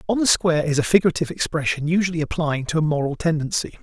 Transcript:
On the square is a figurative expression usually applying to a moral tendency.